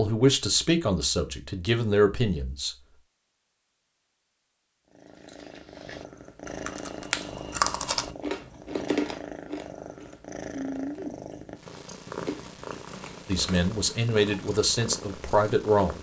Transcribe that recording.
who wished to speak on the subject had given their opinions. These men was animated with a sense of private wrong.